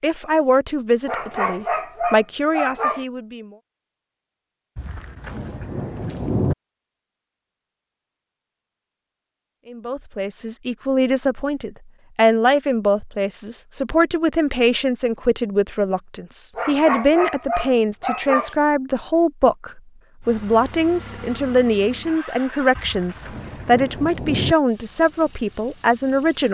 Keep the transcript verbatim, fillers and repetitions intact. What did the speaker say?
If I were to visit Italy, my curiosity would be more. In both places equally disappointed, and life in both places supported with impatience and quitted with reluctance. He had been at the pains to transcribe the whole book, with blottings, interlineations, and corrections, that it might be shown to several people as an original.